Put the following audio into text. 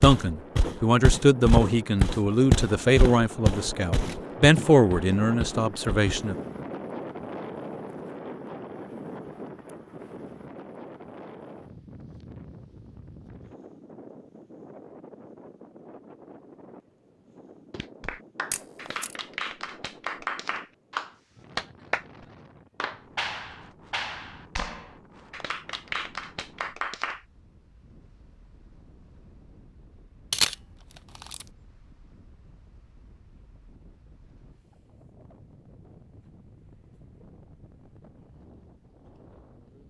Duncan, who understood the Mohican to allude to the fatal rifle of the scout, bent forward in earnest observation of it.